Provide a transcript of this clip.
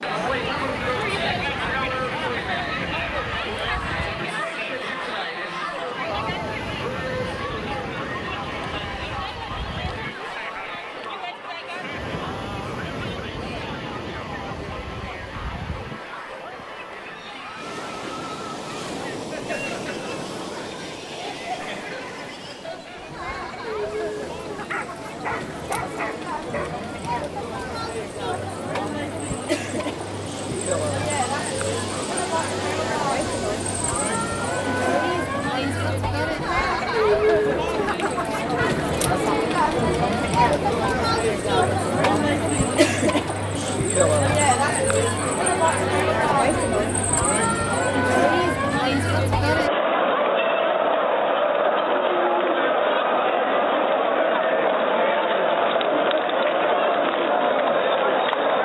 (no speech)